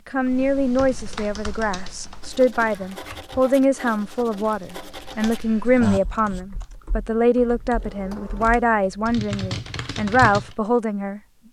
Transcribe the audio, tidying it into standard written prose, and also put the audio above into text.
come nearly noiselessly over the grass, stood by them, holding his helm full of water, and looking grimly upon them. But the lady looked up at him with wide eyes wonderingly, and Ralph, beholding her,